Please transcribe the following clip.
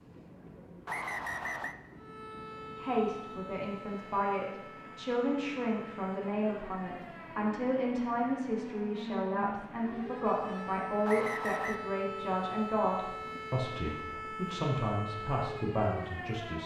Haste for the infants by it, children shrink from the nail upon it, until in time its history shall lapse and be forgotten by all except the great Judge and God. Which sometimes pass the bounds of justice.